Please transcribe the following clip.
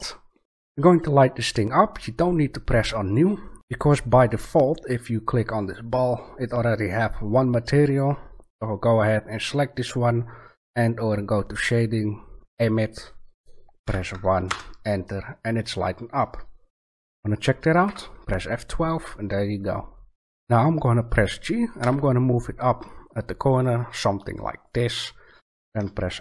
I'm going to light this thing up. You don't need to press on new, because by default, if you click on this ball, it already have one material. So go ahead and select this one, and or go to shading, emit, press 1, enter, and it's lighting up. I'm gonna check that out, press F12, and there you go. Now I'm gonna press G, and I'm gonna move it up at the corner, something like this. Then press